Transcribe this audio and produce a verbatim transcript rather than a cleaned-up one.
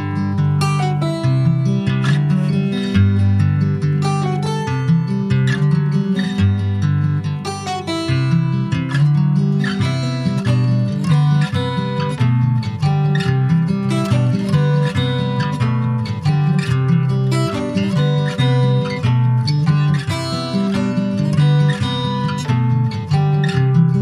(no speech)